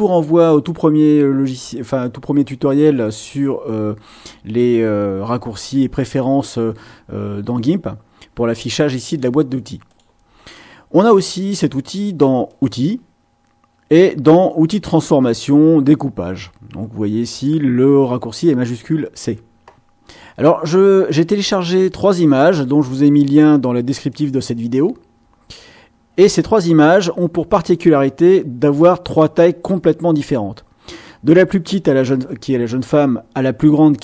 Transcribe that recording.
vous renvoie au tout premier logiciel, enfin tout premier tutoriel sur les raccourcis et préférences dans GIMP pour l'affichage ici de la boîte d'outils. On a aussi cet outil dans Outils et dans Outils transformation, découpage. Donc vous voyez ici le raccourci est majuscule C. Alors j'ai téléchargé 3 images dont je vous ai mis le lien dans le descriptif de cette vidéo. Et ces 3 images ont pour particularité d'avoir 3 tailles complètement différentes. De la plus petite à qui est la jeune femme à la plus grande